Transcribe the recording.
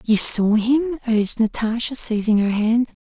You saw him? Urged Natasha, seizing her hand.